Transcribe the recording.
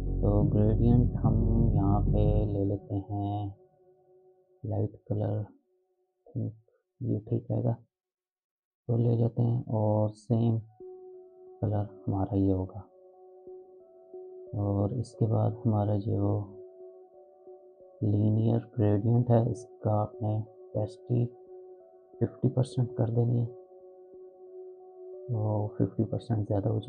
तो ग्रेडियंट हम यहाँ पे ले लेते हैं लाइट कलर, थिंक ये ठीक रहेगा, तो ले लेते हैं और सेम कलर हमारा ये होगा। और इसके बाद हमारा जो लीनियर ग्रेडियंट है इसका आपने ओपेसिटी 50% कर देनी है, तो 50% ज़्यादा हो